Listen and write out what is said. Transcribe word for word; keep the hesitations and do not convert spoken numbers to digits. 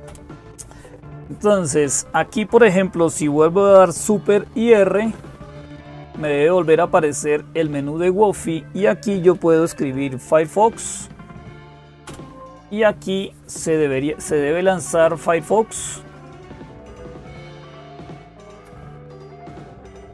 Entonces, aquí por ejemplo, si vuelvo a dar Super y R, me debe volver a aparecer el menú de Wi-Fi y aquí yo puedo escribir Firefox y aquí se, debería, se debe lanzar Firefox.